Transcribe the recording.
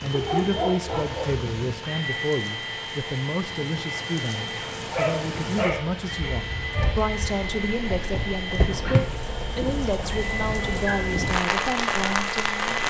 and a beautifully spread table will stand before you with the most delicious food on it, so that you can eat as much as you want. Price tag to the index at the end of his book, an index written out in various layers of handwriting.